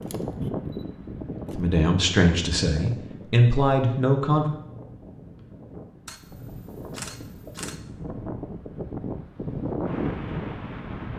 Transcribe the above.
Madame, strange to say, implied no